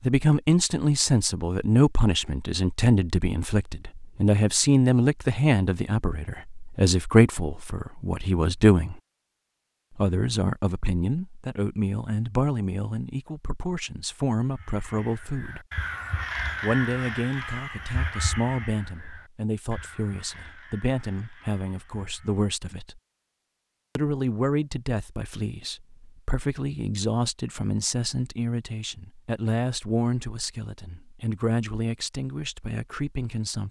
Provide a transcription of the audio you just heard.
they become instantly sensible that no punishment is intended to be inflicted, and I have seen them lick the hand of the operator, as if grateful for what he was doing. Others are of opinion that oatmeal and barley meal in equal proportions form a preferable food. One day a gamecock attacked a small bantam, and they fought furiously, the bantam having, of course, the worst of it. Literally worried to death by fleas, perfectly exhausted from incessant irritation, at last worn to a skeleton, and gradually extinguished by a creeping consumption.